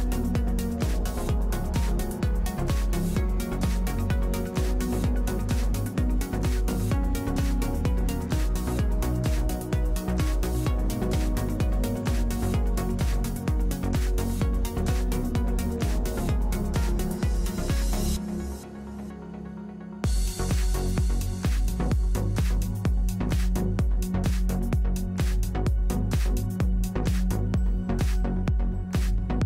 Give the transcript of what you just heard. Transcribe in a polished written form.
(no speech)